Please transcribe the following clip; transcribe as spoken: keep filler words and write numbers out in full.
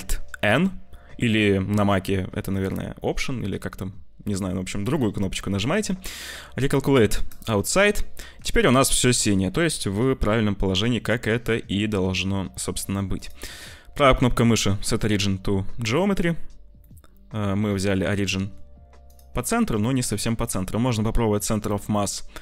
Alt-N, или на маке это, наверное, Option, или как там, не знаю, в общем, другую кнопочку нажимаете. Recalculate Outside. Теперь у нас все синее, то есть в правильном положении, как это и должно, собственно, быть. Правая кнопка мыши Set Origin to Geometry. Мы взяли Origin по центру, но не совсем по центру. Можно попробовать Center of Mass